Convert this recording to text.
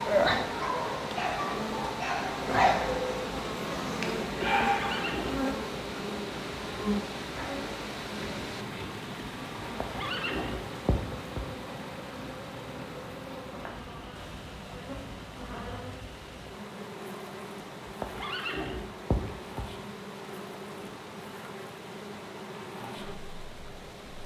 (no speech)